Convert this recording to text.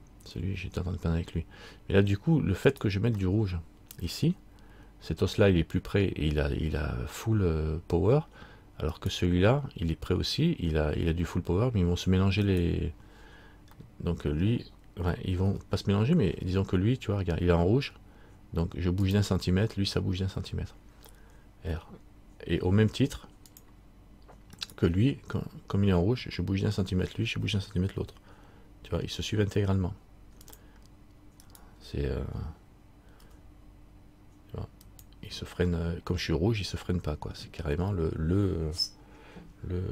Celui, j'étais en train de peindre avec lui. Mais là, du coup, le fait que je mette du rouge ici, cet os-là, il est plus près et il a full power, alors que celui-là, il est prêt aussi, il a du full power, mais ils vont se mélanger les... Donc lui, ouais, ils vont pas se mélanger, mais disons que lui, tu vois, regarde, il est en rouge, donc je bouge d'1 centimètre, lui, ça bouge d'1 centimètre. R. Et au même titre que lui, comme il est en rouge, je bouge d'1 centimètre, lui, je bouge d'1 centimètre l'autre. Tu vois, ils se suivent intégralement. C'est... il se freine, comme je suis rouge, il se freine pas, quoi. C'est carrément le